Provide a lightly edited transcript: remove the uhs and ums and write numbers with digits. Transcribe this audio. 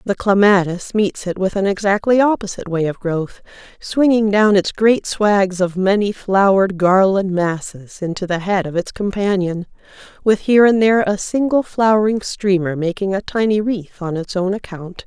The clematis meets it with an exactly opposite way of growth, swinging down its great swags of many-flowered garland masses into the head of its companion, with here and there a single flowering streamer making a tiny wreath on its own account,